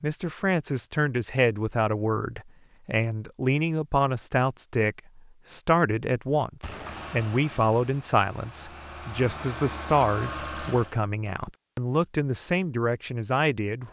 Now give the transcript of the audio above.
Mr. Francis turned his head without a word, and, leaning upon a stout stick, started at once, and we followed in silence, just as the stars were coming out, and looked in the same direction as I did